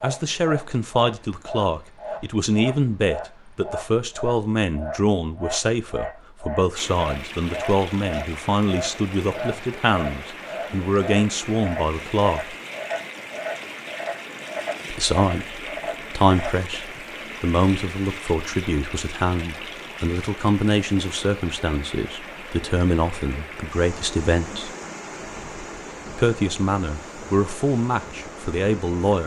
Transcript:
As the sheriff confided to the clerk, it was an even bet that the first 12 men drawn were safer for both sides than the 12 men who finally stood with uplifted hands and were again sworn by the clerk. Besides, time pressed, the moment of the looked-for tribute was at hand, and little combinations of circumstances determine often the greatest events. Courteous manner were a full match for the able lawyer